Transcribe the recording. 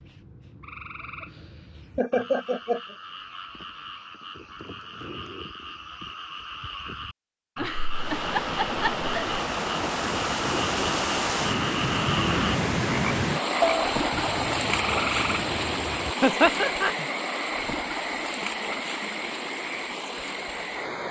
(no speech)